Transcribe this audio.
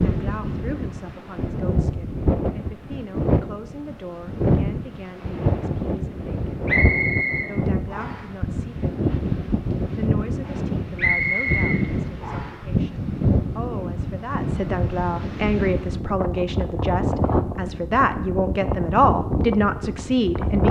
and Yao threw himself upon his goat skin, and Peppino, closing the door, again began eating his peas and bacon, though Danglars could not see him. The noise of his teeth allowed no doubt as to his occupation. "Oh, as for that," said Danglars, angry at this prolongation of the jest, "as for that, you won't get them at all. Did not succeed, and